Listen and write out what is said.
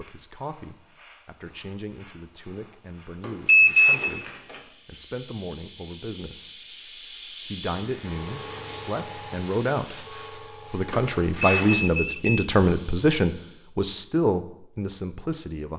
took his coffee after changing into the tunic and burnous of the country and spent the morning over business. He dined at noon, slept, and rode out, for the country, by reason of its indeterminate position, was still in the simplicity of a